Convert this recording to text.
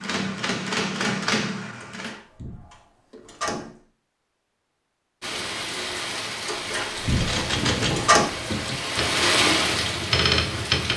(no speech)